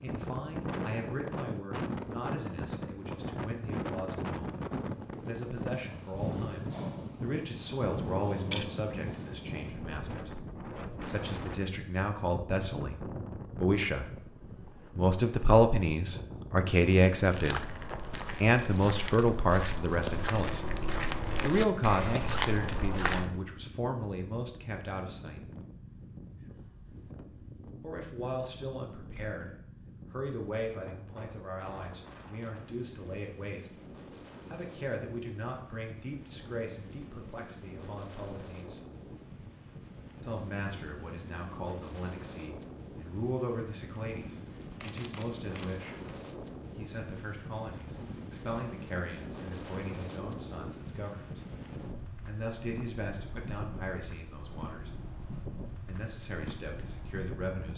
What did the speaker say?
In fine, I have written my work not as an essay which is to win the applause of a moment, but as a possession for all time. The richest soils were always most subject to this change of masters, such as the district now called Thessaly, Boeotia, most of the Peloponnese, Arcadia excepted, and the most fertile parts of the rest of Hellas. The real cause I consider to be the one which was formerly most kept out of sight. For if, while still unprepared, hurried away by the complaints of our allies, we are induced to lay it waste, have a care that we do not bring deep disgrace and deep perplexity upon Peloponnese, itself master of what is now called the Hellenic Sea, and ruled over the Cyclades, into most of which he sent the first colonies, expelling the Carians and appointing his own sons as governors, and thus did his best to put down piracy in those waters, a necessary step to secure the revenues